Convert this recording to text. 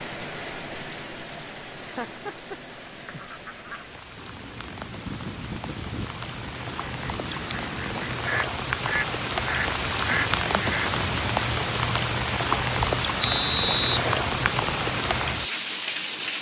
(no speech)